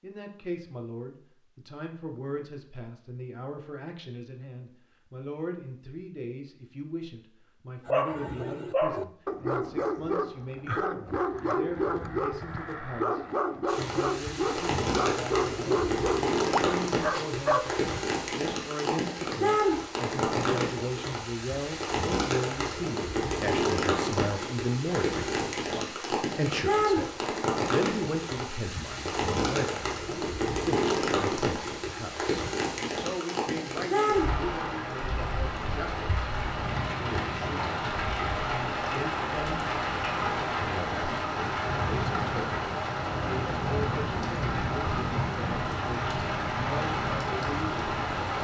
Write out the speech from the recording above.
In that case, my lord, the time for words has passed, and the hour for action is at hand. My lord, in 3 days, if you wish it, my father will be out of prison, and in 6 months you may be home. And therefore hasten to the palace. Ashton smiled even more and shook his head. Then he went to the pantomime one night. So we came right